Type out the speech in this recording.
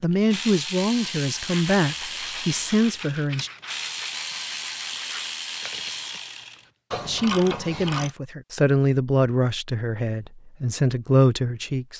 The man who has wronged her has come back. He sends for her, and she won't take a knife with her. Suddenly the blood rushed to her head and sent a glow to her cheeks.